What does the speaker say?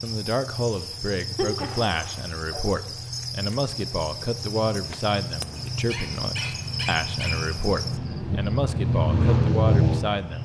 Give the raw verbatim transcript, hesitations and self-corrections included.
From the dark hull of the brig broke a flash and a report, and a musket ball cut the water beside them with a chirping noise. Flash and a report, and a musket ball cut the water beside them.